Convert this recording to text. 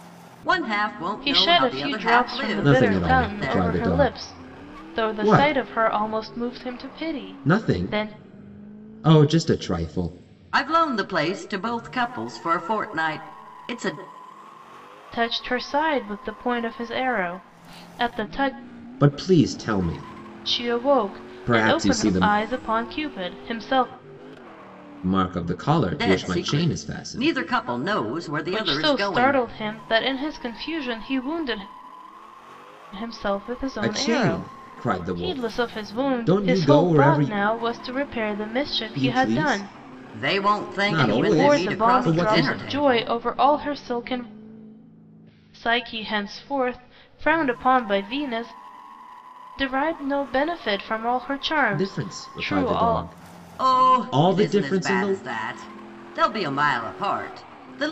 One half won't know how the other half lives. He shed a few drops from the bitter fountain over her lips, though the sight of her almost moved him to pity. Nothing? Then... Oh, just a trifle. I've loaned the place to both couples for a fortnight. It's a... Touched her side with the point of his arrow. At the touch... But please tell me. She awoke, perhaps and opened her eyes upon Cupid, himself. Mark of the collar to which my chain is fastened. Neither couple knows where the other is going. Which so startled him that in his confusion he wounded himself with his own arrow. Cried the wolf. Heedless of his wound, his whole thought now was to repair the mischief he had done. They won't thank you when they meet across the dinner table. Joy over all her silken... Psyche henceforth, frowned upon by Venus, derived no benefit from all her charms. Difference, replied the dog. Oh, all the difference in that. They'll be a mile apart.